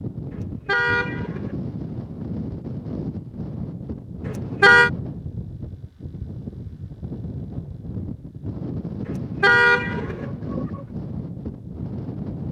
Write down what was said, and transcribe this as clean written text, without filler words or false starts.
(no speech)